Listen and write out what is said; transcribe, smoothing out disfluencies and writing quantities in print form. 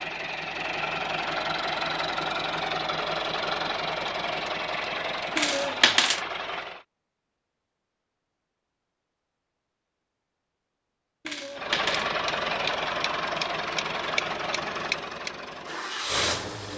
(no speech)